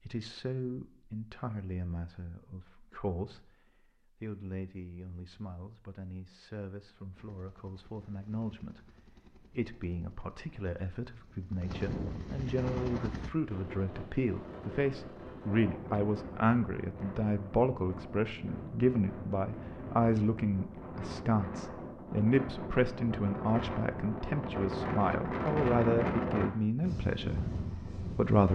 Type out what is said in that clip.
It is so entirely a matter of course. The old lady only smiles, but any service from Flora calls forth an acknowledgment, it being a particular effort of good nature, and generally the fruit of a direct appeal. The face, really, I was angry at the diabolical expression given it by eyes looking askance, their lips pressed into an arched by a contemptuous smile, or rather it gave me no pleasure, but rather